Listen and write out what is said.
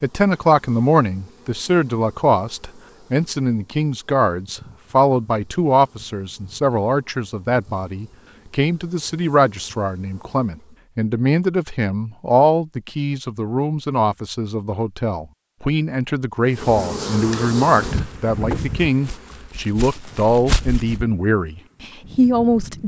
At 10 o'clock in the morning, the Sieur de Lacoste, ensign in the king's guards, followed by 2 officers and several archers of that body, came to the city registrar named Clement, and demanded of him all the keys of the rooms and offices of the hotel. The queen entered the great hall, and it was remarked that, like the king, she looked dull and even weary. He almost